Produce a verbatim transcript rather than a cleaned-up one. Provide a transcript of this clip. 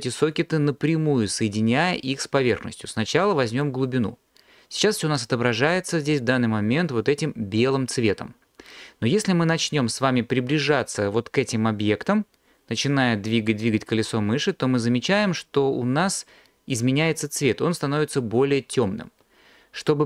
эти сокеты напрямую, соединяя их с поверхностью. Сначала возьмем глубину. Сейчас все у нас отображается здесь в данный момент вот этим белым цветом. Но если мы начнем с вами приближаться вот к этим объектам, начиная двигать, двигать колесо мыши, то мы замечаем, что у нас изменяется цвет, он становится более темным. Чтобы